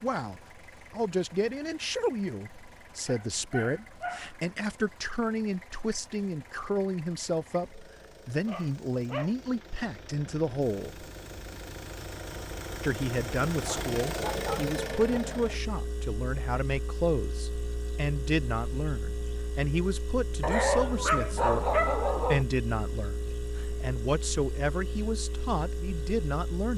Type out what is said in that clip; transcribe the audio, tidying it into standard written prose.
"Well, I'll just get in and show you," said the spirit, and after turning and twisting and curling himself up, then he lay neatly packed into the hole. After he had done with school, he was put into a shop to learn how to make clothes, and did not learn. And he was put to do silversmith's work, and did not learn. And whatsoever he was taught, he did not learn.